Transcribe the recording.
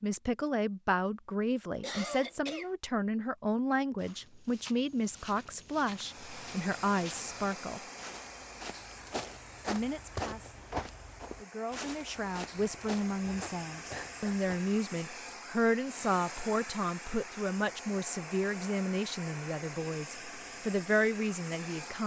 Miss Picolet bowed gravely and said something in return in her own language, which made Miss Cox blush and her eyes sparkle. The minutes passed slowly, the girls in their shrouds whispering among themselves. In their amusement, heard and saw poor Tom put through a much more severe examination than the other boys, for the very reason that he had come